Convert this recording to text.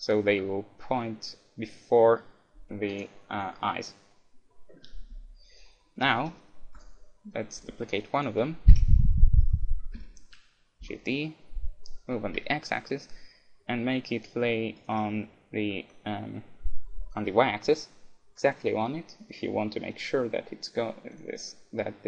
so they will point before the eyes. Now let's duplicate one of them. Shift D, move on the x-axis, and make it lay on the y-axis, exactly on it. If you want to make sure that